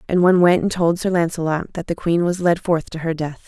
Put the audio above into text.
And one went and told Sir Launcelot that the queen was led forth to her death.